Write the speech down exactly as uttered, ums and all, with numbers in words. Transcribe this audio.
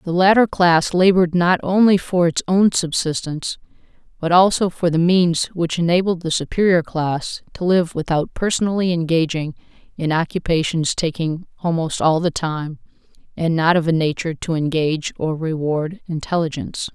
The latter class labored not only for its own subsistence, but also for the means which enabled the superior class to live without personally engaging in occupations taking almost all the time, and not of a nature to engage or reward intelligence.